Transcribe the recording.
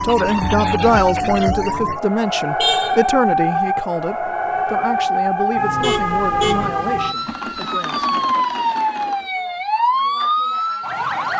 Toda got the dials pointing to the 5th dimension. Eternity, he called it. But actually, I believe it's nothing more than annihilation.